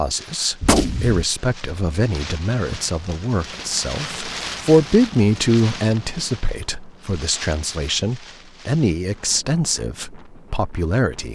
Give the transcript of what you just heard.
causes, irrespective of any demerits of the work itself, forbid me to anticipate for this translation any extensive popularity.